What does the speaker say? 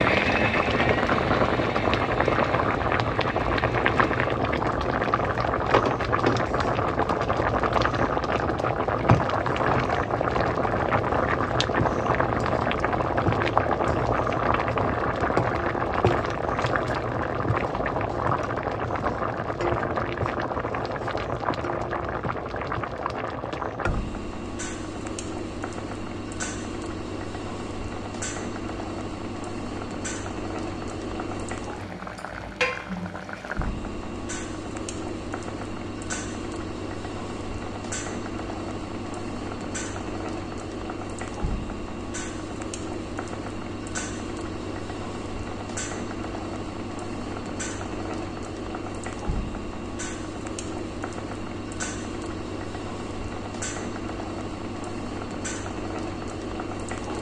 (no speech)